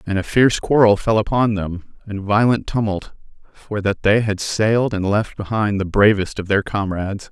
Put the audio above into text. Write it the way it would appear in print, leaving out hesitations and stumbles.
And a fierce quarrel fell upon them, and violent tumult, for that they had sailed and left behind the bravest of their comrades.